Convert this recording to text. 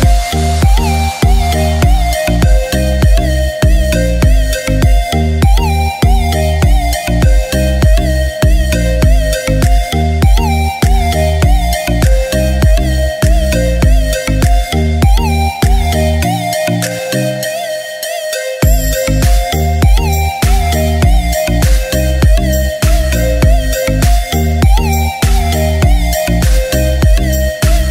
(no speech)